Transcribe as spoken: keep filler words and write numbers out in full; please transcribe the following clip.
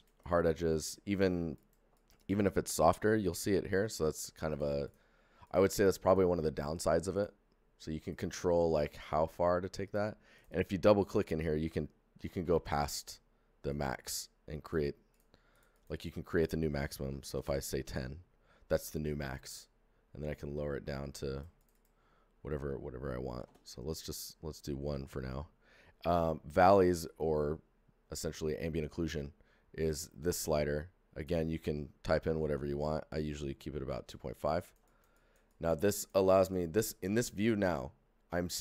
hard edges. Even even if it's softer, you'll see it here. So that's kind of a, I would say that's probably one of the downsides of it. So you can control like how far to take that. And if you double click in here, you can you can go past the max and create, like you can create the new maximum. So if I say ten, that's the new max, and then I can lower it down to whatever whatever I want. So let's just let's do one for now. Um, valleys, or essentially ambient occlusion, is this slider. Again, you can type in whatever you want. I usually keep it about two point five. Now this allows me this in this view now. I'm